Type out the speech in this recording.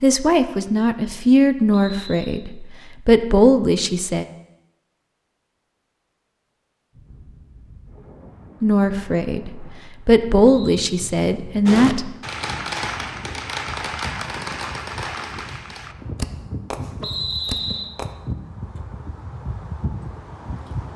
His wife was not afeard nor afraid, but boldly she said, and that